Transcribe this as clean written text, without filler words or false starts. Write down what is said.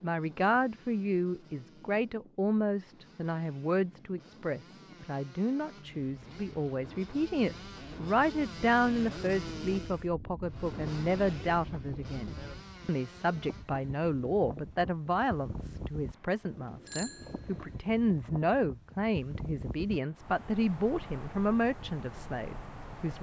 My regard for you is greater almost than I have words to express, but I do not choose to be always repeating it. Write it down in the first leaf of your pocket-book, and never doubt of it again. Only subject by no law but that of violence to his present master, who pretends no claim to his obedience, but that he bought him from a merchant of slaves, whose